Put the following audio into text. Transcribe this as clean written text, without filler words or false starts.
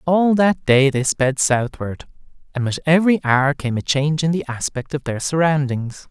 All that day they sped southward, and with every hour came a change in the aspect of their surroundings.